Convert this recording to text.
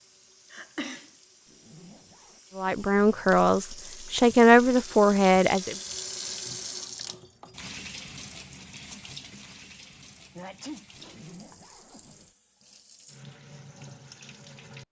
Light brown curls shaken over the forehead as it